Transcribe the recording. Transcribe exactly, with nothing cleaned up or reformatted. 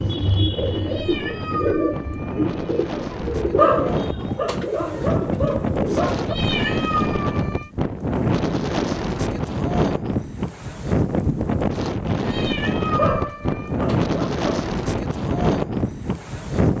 Let's get to home. Let's get to home.